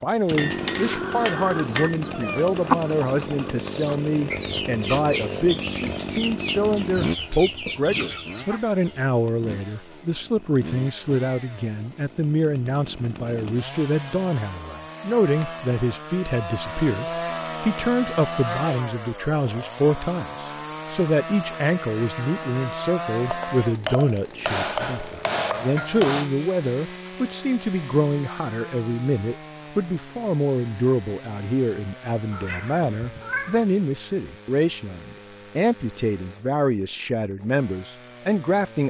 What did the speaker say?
Finally, this hard-hearted woman prevailed upon her husband to sell me and buy a big 16-cylinder Hope Gregor. What about an hour later? The slippery thing slid out again at the mere announcement by a rooster that dawn had arrived. Noting that his feet had disappeared, he turned up the bottoms of the trousers 4 times, so that each ankle was neatly encircled with a donut-shaped buckle. Then, too, the weather, which seemed to be growing hotter every minute, would be far more endurable out here in Avondale Manor than in the city. Rationing, amputating various shattered members, and grafting